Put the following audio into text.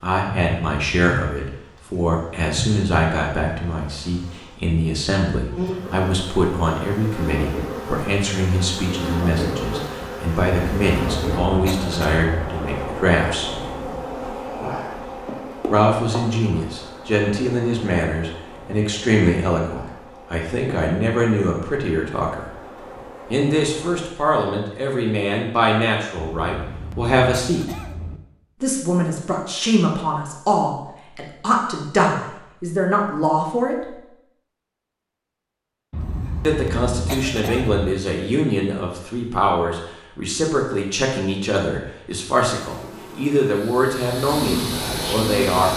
I had my share of it, for as soon as I got back to my seat in the assembly, I was put on every committee for answering his speeches and messages, and by the committees who always desired to make the drafts. Ralph was ingenious, genteel in his manners, and extremely eloquent. I think I never knew a prettier talker. In this first Parliament, every man, by natural right, will have a seat. This woman has brought shame upon us all, and ought to die. Is there not law for it? That the Constitution of England is a union of three powers reciprocally checking each other is farcical. Either the words have no meaning, or they are